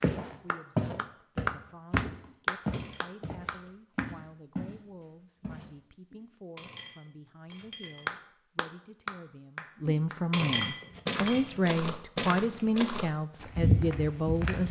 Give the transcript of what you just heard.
We observe that the frogs skipped quite happily, while the gray wolves might be peeping forth from behind the hills, ready to tear them limb from limb. The boys raised quite as many scalps as did their bold